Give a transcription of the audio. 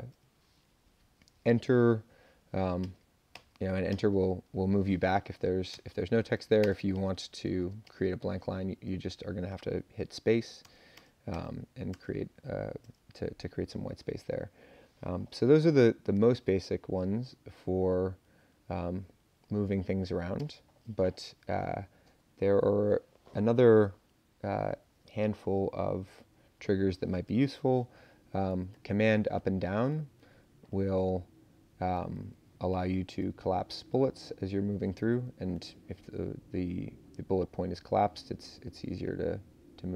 enter, and enter will move you back if there's no text there. If you want to create a blank line, you just are going to have to hit space and create to create some white space there. So those are the most basic ones for moving things around, but there are another handful of triggers that might be useful. Command up and down will allow you to collapse bullets as you're moving through, and if the bullet point is collapsed, it's easier to